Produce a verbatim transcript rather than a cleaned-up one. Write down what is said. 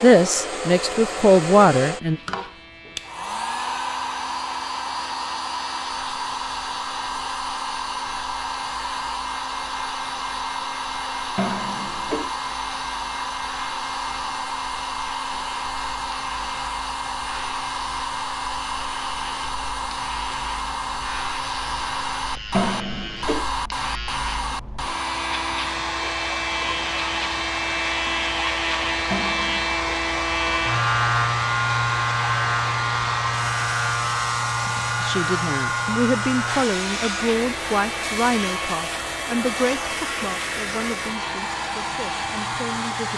This, mixed with cold water and She did not. We had been following a broad white rhino path, and the great footmarks of one of these beasts were thick and plainly visible.